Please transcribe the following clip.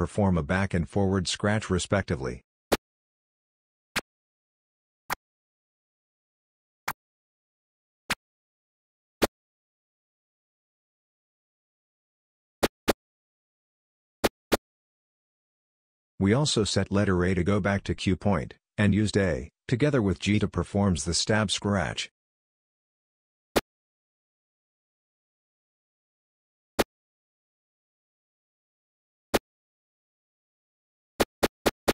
Perform a back and forward scratch respectively. We also set letter A to go back to Q point, and used A, together with G to performs the stab scratch.